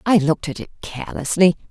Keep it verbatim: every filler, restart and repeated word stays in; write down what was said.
I looked at it carelessly.